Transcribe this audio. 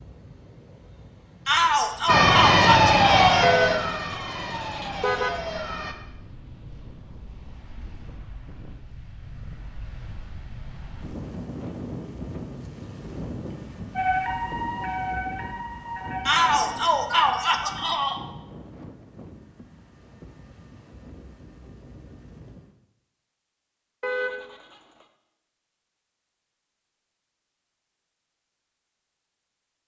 Ow! Ow! Ow! Touch it! Ow! Ow! Ow! Ow! Ow!